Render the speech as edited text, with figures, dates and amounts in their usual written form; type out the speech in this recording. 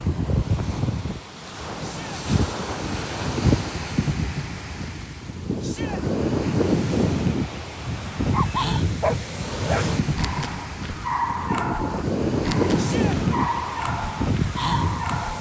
(no speech)